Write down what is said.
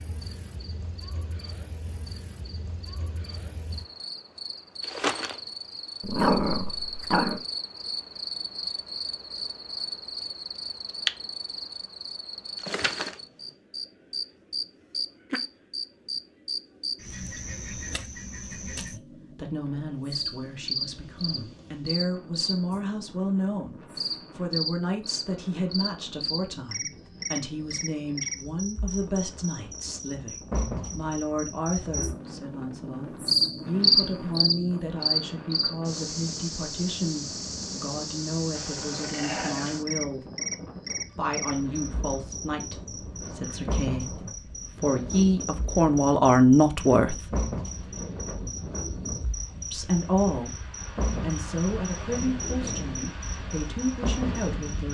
But no man wist where she was become. And there was Sir Marhaus well known, for there were knights that he had matched aforetime, and he was named one of the best knights living. My lord Arthur, said Lancelot, ye put upon me that I should be cause of his departition. God knoweth it was against my will. Fie on you, false knight, said Sir Kay, for ye of Cornwall are not worth. And all, and so at a privy postern they two issued out with their